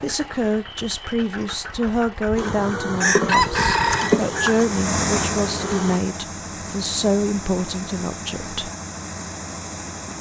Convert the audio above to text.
This occurred just previous to her going down to Manor Cross, that journey which was to be made for so important an object.